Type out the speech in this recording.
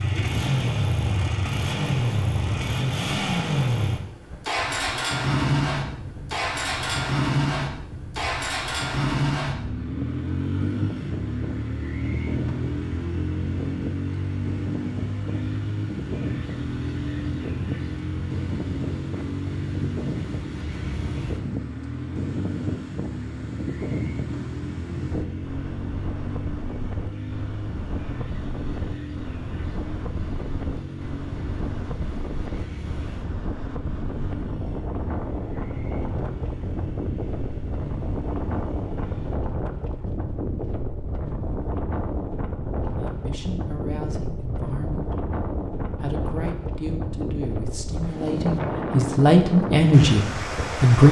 To do with stimulating his latent energy and